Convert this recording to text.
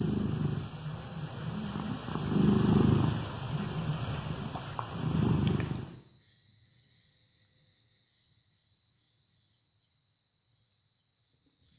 (no speech)